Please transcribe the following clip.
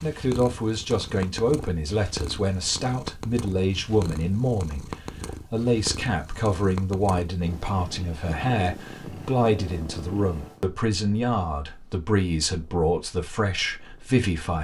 Nekhludoff was just going to open his letters when a stout, middle-aged woman in mourning, a lace cap covering the widening parting of her hair, glided into the room. The prison yard, the breeze had brought the fresh, vivifying